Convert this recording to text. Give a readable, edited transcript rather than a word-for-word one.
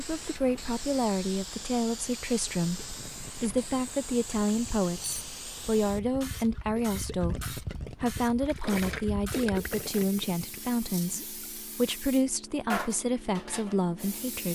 Of the great popularity of the tale of Sir Tristram is the fact that the Italian poets, Boiardo and Ariosto, have founded upon it the idea of the two enchanted fountains, which produced the opposite effects of love and hatred.